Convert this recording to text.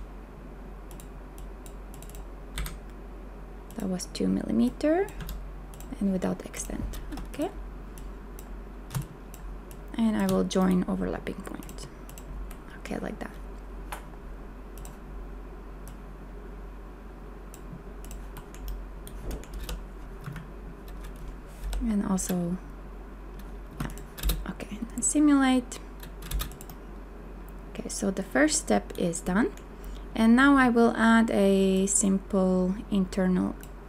That was 2 millimeter and without extend. Okay. And I will join overlapping point. Okay, like that. And also, yeah. Okay, and simulate. Okay, so the first step is done. And now I will add a simple internal